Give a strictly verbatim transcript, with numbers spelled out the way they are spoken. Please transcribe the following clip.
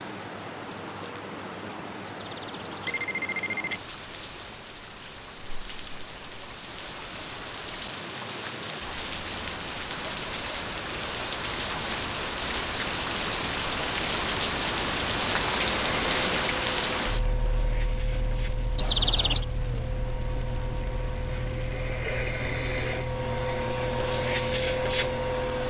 (no speech)